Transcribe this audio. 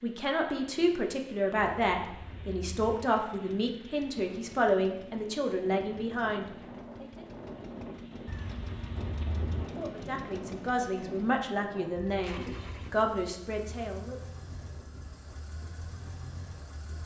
We cannot be too particular about that." Then he stalked off, with the meek hen turkeys following, and the children lagging behind. They thought the ducklings and goslings were much luckier than they. Gobbler's spread tail looked